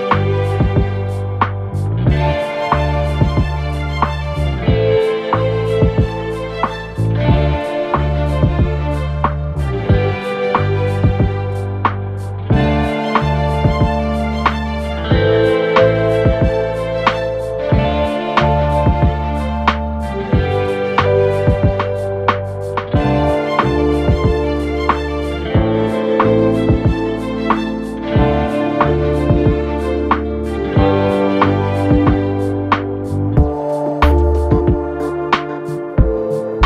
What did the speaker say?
(no speech)